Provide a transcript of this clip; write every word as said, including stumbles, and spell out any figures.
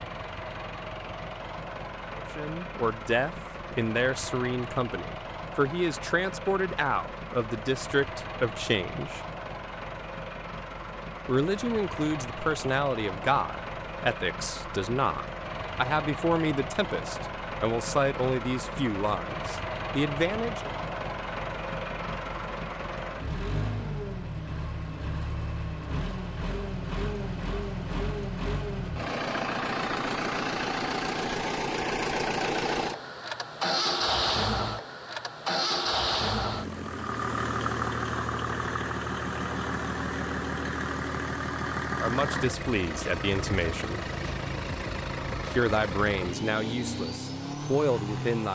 or death in their serene company, for he is transported out of the district of change. Religion includes the personality of God. Ethics does not. I have before me The Tempest, and will cite only these few lines. The advantage are much displeased at the intimation. Cure thy brains, now useless, boiled within thy